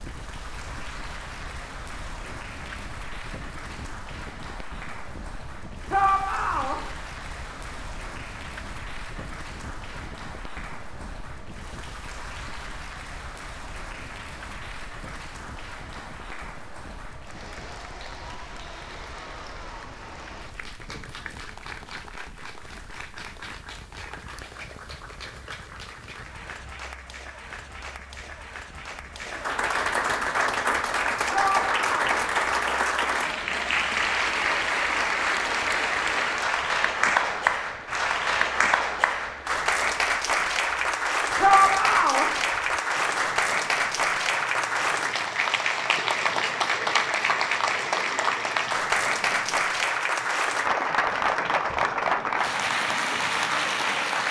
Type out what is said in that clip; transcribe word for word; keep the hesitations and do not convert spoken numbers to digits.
(no speech)